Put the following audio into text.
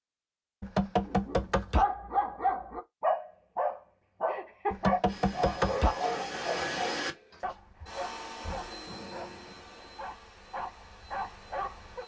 (no speech)